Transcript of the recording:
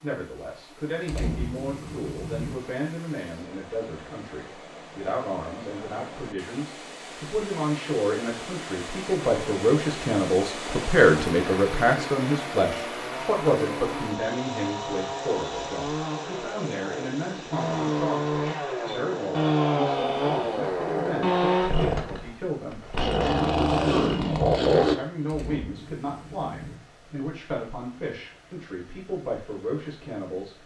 Nevertheless, could anything be more cruel than to abandon a man in a desert country, without arms and without provisions, to put him on shore in a country peopled by ferocious cannibals, prepared to make a repast on his flesh? What was it but condemning him to a horrible death? He found there an immense quantity of crawfish, very large, he killed them. Having no wings, could not fly, and which fed upon fish, country peopled by ferocious cannibals,